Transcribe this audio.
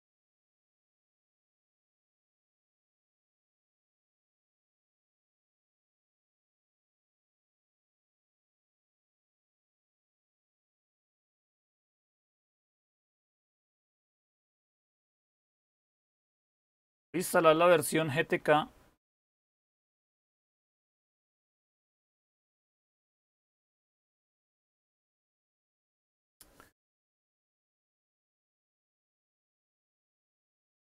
Instalar la versión GTK.